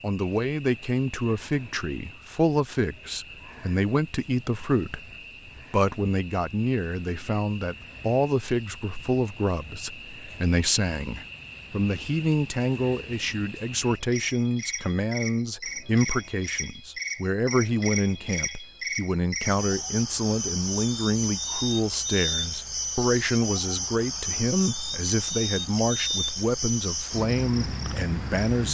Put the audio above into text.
On the way they came to a fig tree full of figs, and they went to eat the fruit. But when they got near they found that all the figs were full of grubs, and they sang. From the heaving tangle issued exhortations, commands, imprecations. Wherever he went in camp, he would encounter insolent and lingeringly cruel stares. The separation was as great to him as if they had marched with weapons of flame and banners